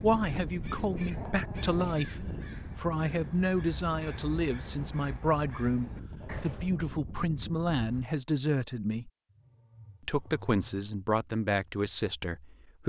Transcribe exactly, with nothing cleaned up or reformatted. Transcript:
Why have you called me back to life? For I have no desire to live, since my bridegroom, the beautiful Prince Milan, has deserted me." He took the quinces and brought them back to his sister, who